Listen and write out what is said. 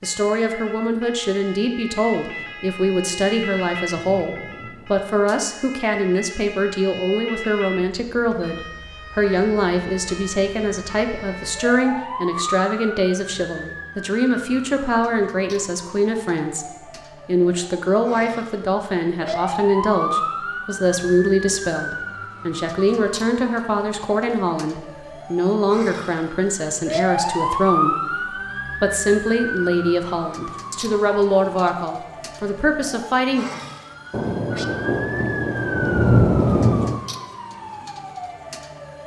The story of her womanhood should indeed be told, if we would study her life as a whole. But for us, who can in this paper deal only with her romantic girlhood, her young life is to be taken as a type of the stirring and extravagant days of chivalry, the dream of future power and greatness as Queen of France, in which the girl-wife of the Dauphin had often indulged, was thus rudely dispelled, and Jacqueline returned to her father's court in Holland, no longer crowned princess and heiress to a throne, but simply Lady of Holland, to the rebel Lord of Arkle, for the purpose of fighting